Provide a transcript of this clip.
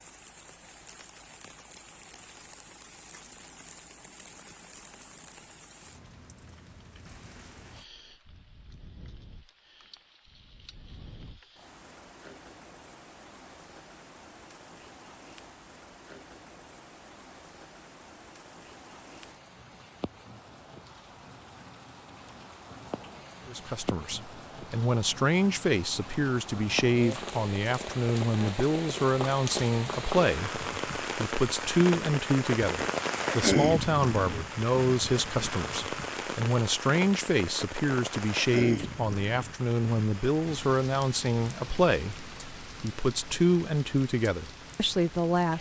Customers, and when a strange face appears to be shaved on the afternoon when the Bills are announcing a play, he puts 2 and 2 together. The small-town barber knows his customers, and when a strange face appears to be shaved on the afternoon when the Bills are announcing a play, he puts 2 and 2 together. Especially the last